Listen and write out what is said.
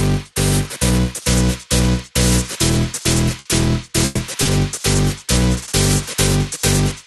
(no speech)